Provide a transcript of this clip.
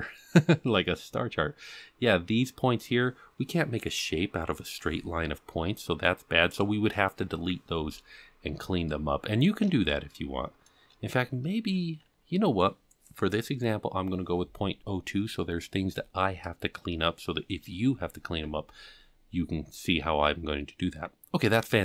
like a star chart. Yeah, these points here, we can't make a shape out of a straight line of points, so that's bad. So we would have to delete those and clean them up. And you can do that if you want. In fact, maybe, you know what? For this example, I'm going to go with 0.02. So there's things that I have to clean up so that if you have to clean them up, you can see how I'm going to do that. Okay, that's fantastic.